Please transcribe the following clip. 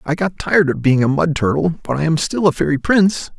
I got tired of being a mud turtle, but I am still a fairy prince.